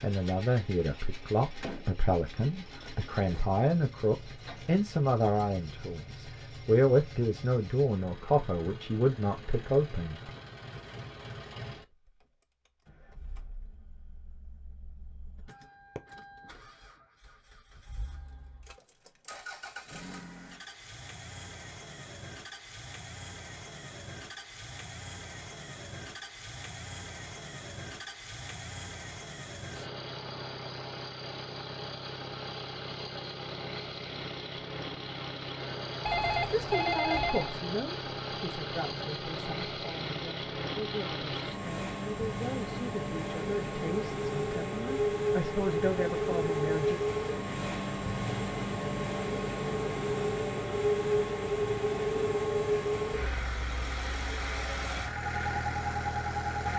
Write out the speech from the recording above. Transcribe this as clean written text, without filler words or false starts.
and another. He had a picklock, a pelican, a crampiron, a crook, and some other iron tools, wherewith there was no door nor coffer which he would not pick open. Just take it out of course, you know, she said drowsily to herself. Maybe very suited to each other, tastes, and temperament. I suppose you don't ever call me marriage.